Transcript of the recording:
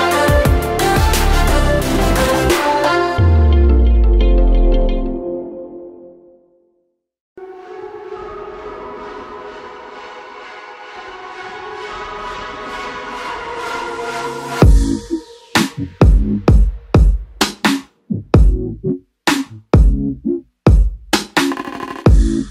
(no speech)